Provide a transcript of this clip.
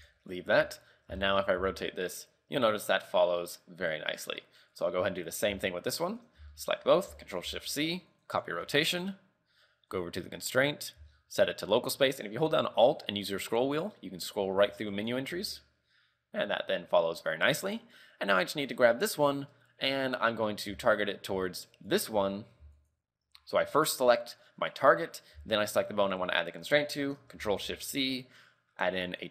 Leave that, and now if I rotate this, you'll notice that follows very nicely. So I'll go ahead and do the same thing with this one. Select both, Control-Shift-C, copy rotation, go over to the constraint, set it to local space, and if you hold down Alt and use your scroll wheel, you can scroll right through menu entries, and that then follows very nicely. And now I just need to grab this one, and I'm going to target it towards this one. So I first select my target, then I select the bone I want to add the constraint to, Control-Shift-C, add in a